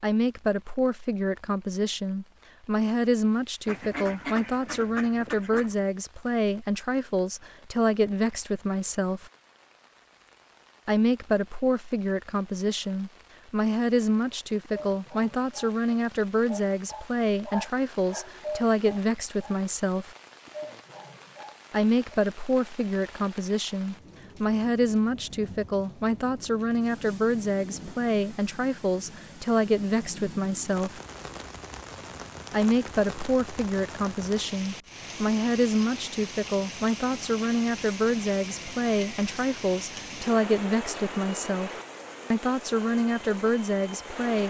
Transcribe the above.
I make but a poor figure at composition. My head is much too fickle. My thoughts are running after birds' eggs, play, and trifles, till I get vexed with myself. I make but a poor figure at composition. My head is much too fickle. My thoughts are running after birds' eggs, play, and trifles, till I get vexed with myself. I make but a poor figure at composition. My head is much too fickle. My thoughts are running after birds' eggs, play, and trifles, till I get vexed with myself. I make but a poor figure at composition. My head is much too fickle. My thoughts are running after birds' eggs, play, and trifles, till I get vexed with myself. My thoughts are running after birds' eggs, play,